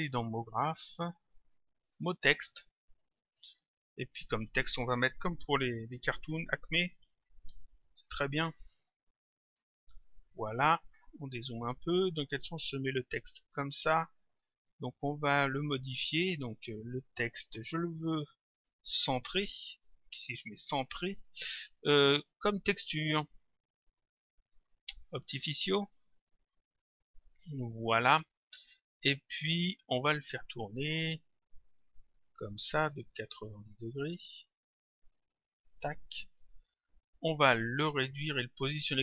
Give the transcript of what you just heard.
dans mot graphe, mot texte. Et puis comme texte, on va mettre comme pour les cartoons Acme. Très bien. Voilà, on dézoome un peu. Dans quel sens je mets le texte? Comme ça. Donc on va le modifier. Donc le texte, je le veux centré. Ici je mets centré. Comme texture. Optificio. Voilà. Et puis on va le faire tourner. Comme ça, de 90 degrés. Tac. On va le réduire et le positionner